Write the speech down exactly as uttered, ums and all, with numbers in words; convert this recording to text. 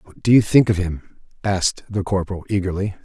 "What do you think of him?" asked the corporal eagerly.